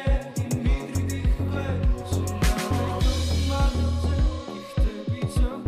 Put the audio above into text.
(no speech)